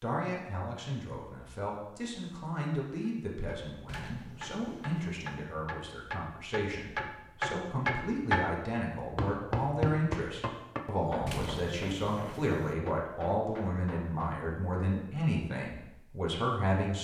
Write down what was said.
Darya Alexandrovna felt disinclined to leave the peasant women. So interesting to her was their conversation. So completely identical were all their interests. Of all was that she saw clearly what all the women admired more than anything was her having